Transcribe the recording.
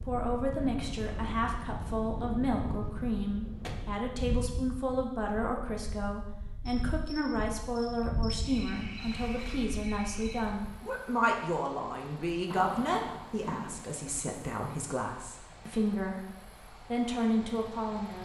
Pour over the mixture a half cupful of milk or cream, add a tablespoonful of butter or Crisco, and cook in a rice boiler or steamer until the peas are nicely done. What might your line be, Governor? He asked as he set down his glass. Finger, then turn into a polymer.